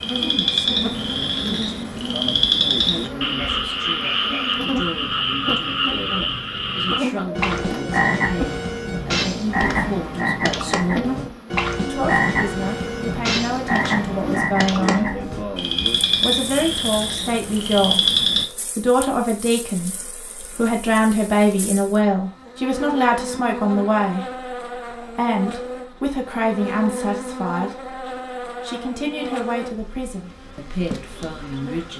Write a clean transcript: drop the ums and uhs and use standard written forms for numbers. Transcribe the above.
Stately girl, the daughter of a deacon who had drowned her baby in a well. She was not allowed to smoke on the way, and, with her craving unsatisfied, she continued her way to the prison. Prepared, firm and rigid.